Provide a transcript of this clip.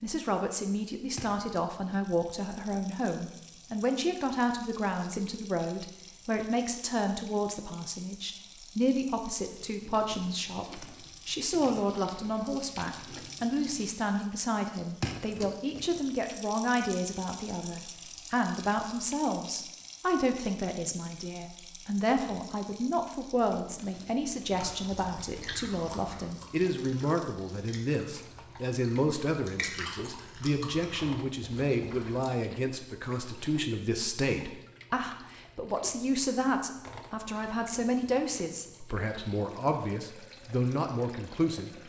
Mrs. Roberts immediately started off on her walk to her own home, and when she had got out of the grounds into the road, where it makes a turn towards the parsonage, nearly opposite to Podgens' shop, she saw Lord Lufton on horseback, and Lucy standing beside him. "They will each of them get wrong ideas about the other, and about themselves." "I don't think there is, my dear, and therefore I would not for worlds make any suggestion about it to Lord Lufton." It is remarkable that in this, as in most other instances, the objection which is made would lie against the constitution of this state. "Ah, but what's the use of that, after I've had so many doses?" Perhaps more obvious, though not more conclusive,